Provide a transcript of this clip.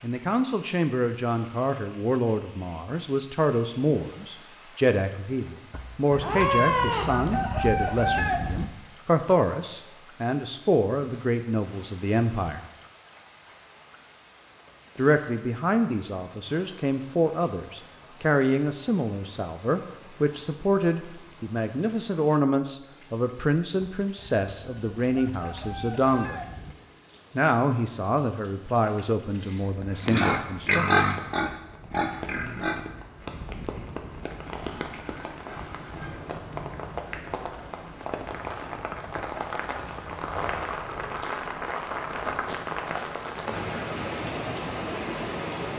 In the council chamber of John Carter, warlord of Mars, was Tardos Mors, Jeddak of Evil, Mors Kajak, his son, Jed of Lesser Kingdom, Carthoris, and a score of the great nobles of the empire. Directly behind these officers came 4 others, carrying a similar salver, which supported the magnificent ornaments of a prince and princess of the reigning house of Zdonga. Now he saw that her reply was open to more than a single construction.